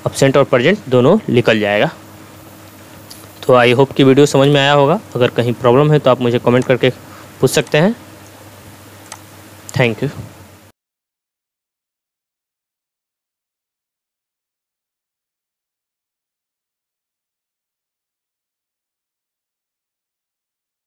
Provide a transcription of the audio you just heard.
Absent और present दोनों निकल जाएगा। तो आई होप कि वीडियो समझ में आया होगा। अगर कहीं प्रॉब्लम है तो आप मुझे कमेंट करके पूछ सकते हैं। Thank you.